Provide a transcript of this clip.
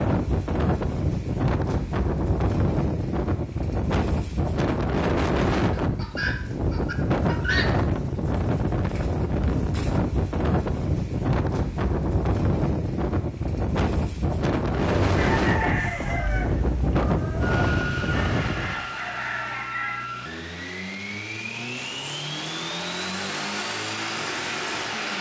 (no speech)